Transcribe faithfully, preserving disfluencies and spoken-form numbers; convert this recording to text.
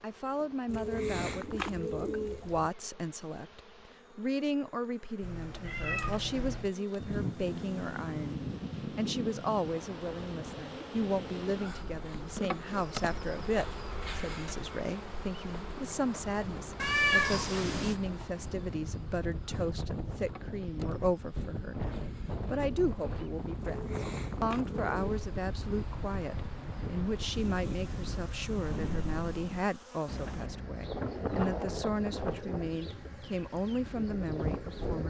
I followed my mother about with the hymn book, Watts and Select, reading or repeating them to her while she was busy with her baking or ironing, and she was always a willing listener. "You won't be living together in the same house after a bit," said Missus Ray, thinking with some sadness that those little evening festivities of buttered toast and thick cream were over for her now. "But I do hope you will be friends." Longed for hours of absolute quiet, in which she might make herself sure that her malady had also passed away, and that the soreness which remained came only from the memory of former